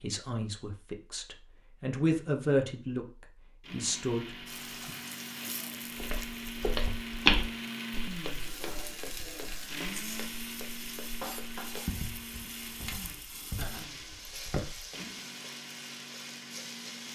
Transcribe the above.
his eyes were fixed, and with averted look he stood.